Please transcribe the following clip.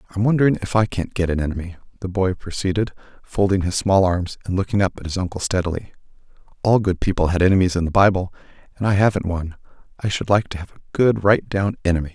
"I'm wondering if I can't get an enemy," the boy proceeded, folding his small arms and looking up at his uncle steadily. "All good people had enemies in the Bible, and I haven't one. I should like to have a good right-down enemy."